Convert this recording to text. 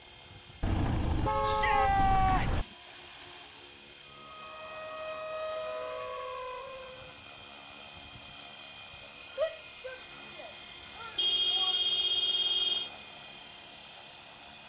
Shit!